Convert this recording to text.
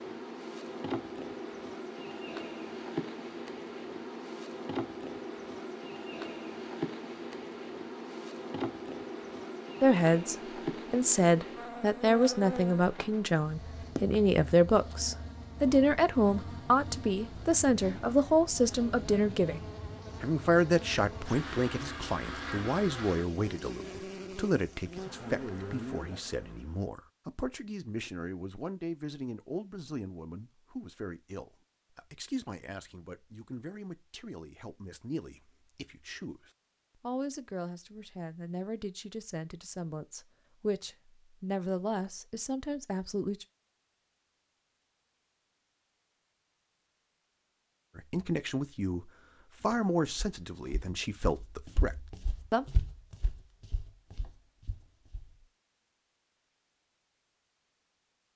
their heads and said that there was nothing about King John in any of their books. The dinner at home ought to be the center of the whole system of dinner giving. Having fired that shot point blank at his client, the wise lawyer waited a little to let it take its effect before he said any more. A Portuguese missionary was one day visiting an old Brazilian woman who was very ill. Excuse my asking, but you can very materially help Miss Neely, if you choose. Always a girl has to pretend that never did she descend to dissemblance, which, nevertheless, is sometimes absolutely true. In connection with you, far more sensitively than she felt the threat.